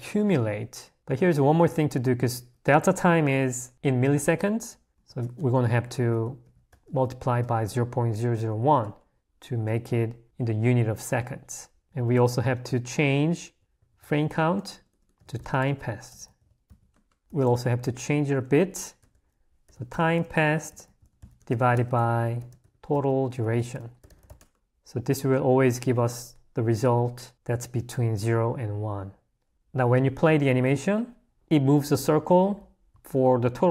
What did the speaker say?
accumulate. But here's one more thing to do, because delta time is in milliseconds. So we're going to have to multiply by 0.001 to make it in the unit of seconds. And we also have to change frame count to time passed. We'll also have to change it a bit. So time passed divided by total duration. So this will always give us the result that's between 0 and 1. Now when you play the animation, it moves a circle for the total